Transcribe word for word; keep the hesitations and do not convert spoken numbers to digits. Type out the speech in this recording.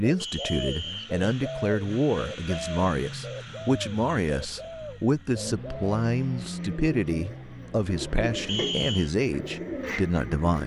instituted an undeclared war against Marius, which Marius, with the sublime stupidity of his passion and his age, did not divine.